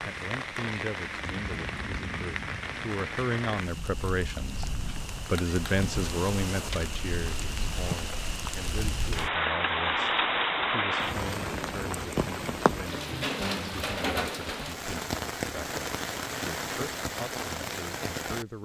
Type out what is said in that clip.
At once he endeavored to mingle with the busy group, who were hurrying on their preparations, but his advances were only met by jeers, scorn, and ridicule by all the rest. He was thrown in the turn of attention to finish, as he had offered a few pinches of tobacco. He was first obstinately and further